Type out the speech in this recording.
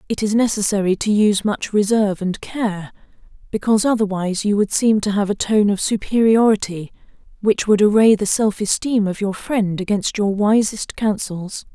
it is necessary to use much reserve and care, because otherwise you would seem to have a tone of superiority, which would array the self-esteem of your friend against your wisest counsels.